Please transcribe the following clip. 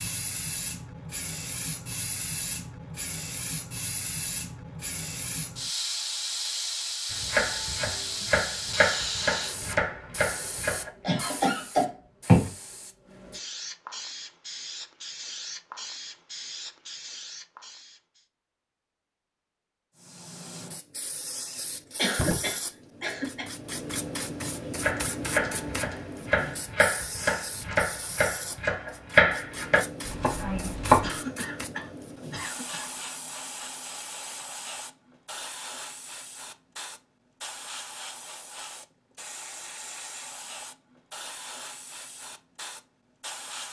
(no speech)